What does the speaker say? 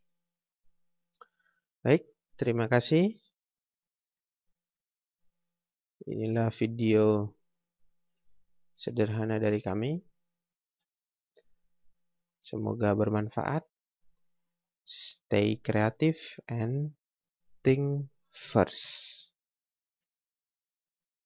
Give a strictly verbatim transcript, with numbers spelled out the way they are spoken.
Baik, terima kasih. Inilah video sederhana dari kami. Semoga bermanfaat. Stay creative and think first.